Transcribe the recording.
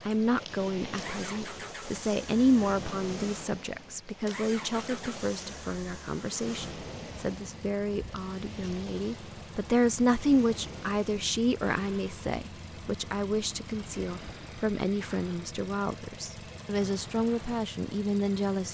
I am not going at present to say any more upon these subjects, because Lady Chelford prefers deferring our conversation, said this very odd young lady. But there is nothing which either she or I may say, which I wish to conceal from any friend of Mr. Wilder's. There is a stronger passion even than jealousy